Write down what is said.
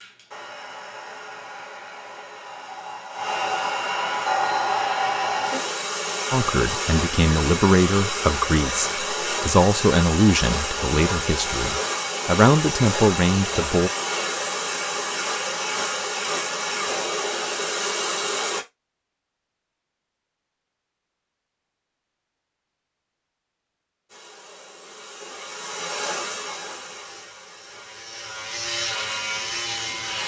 Conquered and became the liberator of Greece is also an allusion to the later history. Around the temple reigned the bull.